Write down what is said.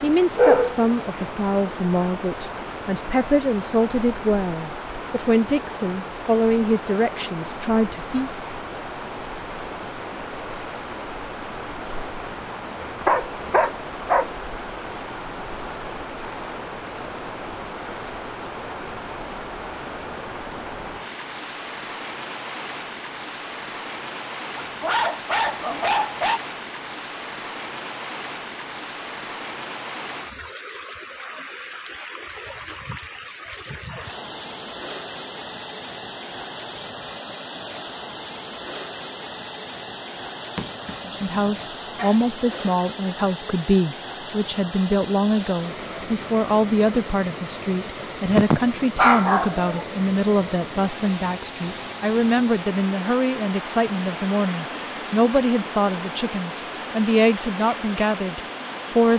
He minced up some of the fowl for Margaret, and peppered and salted it well, but when Dixon, following his directions, tried to feed house almost as small as house could be, which had been built long ago, before all the other part of the street. It had a country town look about it in the middle of that bustling back street. I remembered that in the hurry and excitement of the morning nobody had thought of the chickens, and the eggs had not been gathered, for